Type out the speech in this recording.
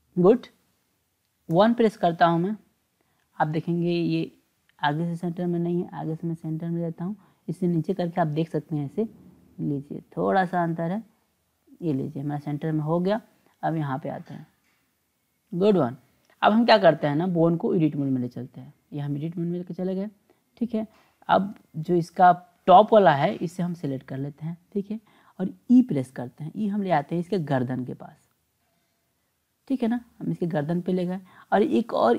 Good, 1 press करता हूँ मैं, आप देखेंगे ये आगे से सेंटर में नहीं है, आगे से मैं सेंटर में रहता हूँ, इससे नीचे करके आप देख सकते हैं। ऐसे लीजिए, थोड़ा सा अंतर है, ये लीजिए मेरा सेंटर में हो गया। अब यहाँ पे आते हैं, गुड वन। अब हम क्या करते हैं ना, बोन को एडिट मोड में ले चलते हैं। ये हम एडिट मोड में लेकर चले गए, ठीक है। अब जो इसका टॉप वाला है इसे हम सिलेक्ट कर लेते हैं, ठीक है, और ई प्रेस करते हैं। ई हम ले आते हैं इसके गर्दन के पास, ठीक है ना, हम इसके गर्दन पे ले गए। और एक और